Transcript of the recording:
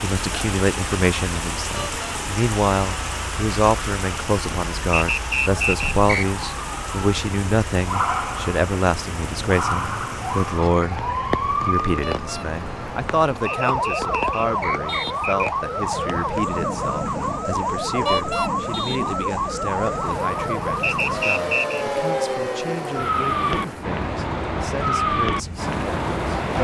He must accumulate information on himself. Meanwhile, he resolved to remain close upon his guard, lest those qualities of which he knew nothing should everlastingly disgrace him. Good Lord, he repeated in dismay. I thought of the Countess of Carbury and felt that history repeated itself. As he perceived her, she had immediately begun to stare up through the high tree branches in the sky. Accounts for the change of a great many things, said his appearance of significance.